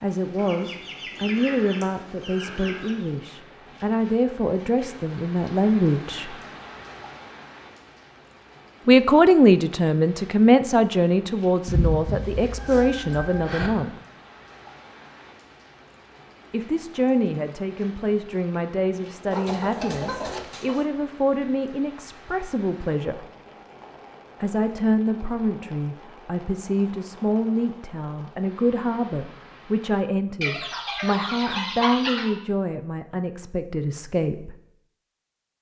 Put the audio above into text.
As it was, I merely remarked that they spoke English, and I therefore addressed them in that language. We accordingly determined to commence our journey towards the north at the expiration of another month. If this journey had taken place during my days of study and happiness, it would have afforded me inexpressible pleasure. As I turned the promontory, I perceived a small neat town and a good harbour, which I entered, my heart bounding with joy at my unexpected escape.